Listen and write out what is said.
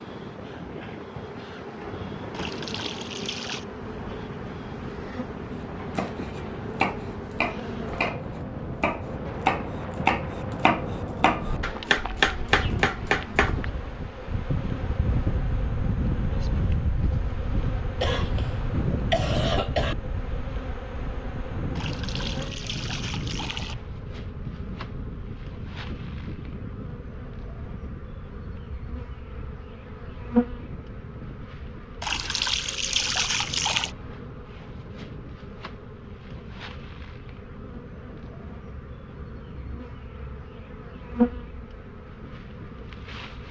(no speech)